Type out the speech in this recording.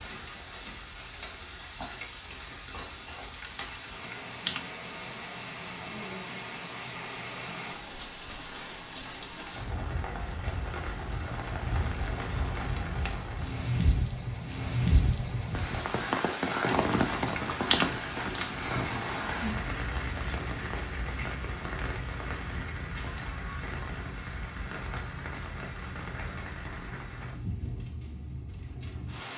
(no speech)